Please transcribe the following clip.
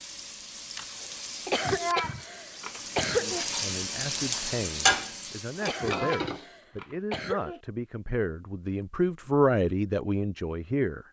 And an acid tang is a natural berry, but it is not to be compared with the improved variety that we enjoy here.